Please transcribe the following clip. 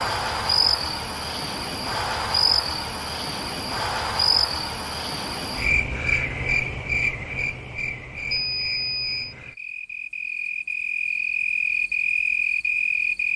(no speech)